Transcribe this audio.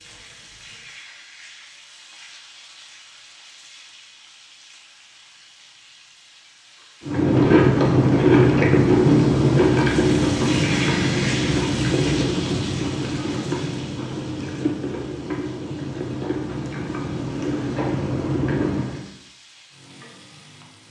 (no speech)